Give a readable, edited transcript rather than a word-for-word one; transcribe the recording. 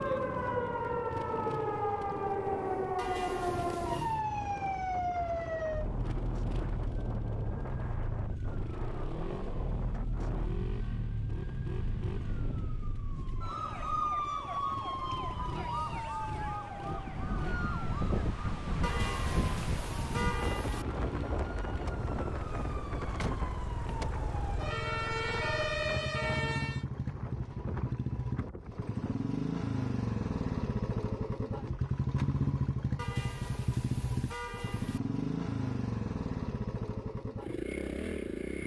(no speech)